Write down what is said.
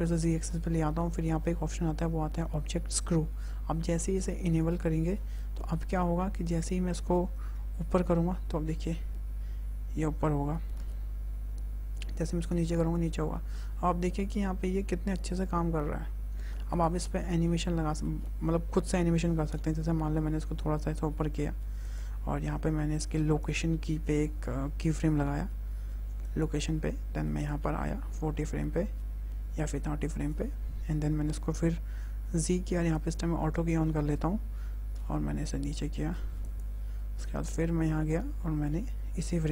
से Z access पे ले आता हूँ, फिर यहाँ पे एक ऑप्शन आता है, वो आता है ऑब्जेक्ट स्क्रू। अब जैसे ही इसे इनेबल करेंगे तो अब क्या होगा कि जैसे ही मैं इसको ऊपर करूँगा तो अब देखिए ये ऊपर होगा, जैसे मैं इसको नीचे करूँगा नीचे होगा। अब आप देखिए कि यहाँ पे ये कितने अच्छे से काम कर रहा है। अब आप इस पर एनिमेशन लगा मतलब खुद से एनिमेशन कर सकते हैं। जैसे मान लो मैंने इसको थोड़ा सा ऐसा ऊपर किया और यहाँ पे मैंने इसके लोकेशन की पे एक की फ्रेम लगाया लोकेशन पे, देन मैं यहाँ पर आया 40 फ्रेम पे या फिर 30 फ्रेम पे, एंड देन मैंने इसको फिर Z किया और यहाँ पे इस टाइम ऑटो की ऑन कर लेता हूँ और मैंने इसे नीचे किया। उसके बाद फिर मैं यहाँ गया और मैंने इसी